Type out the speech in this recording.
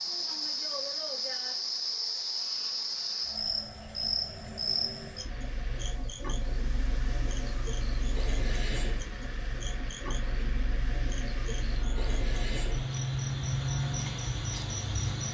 (no speech)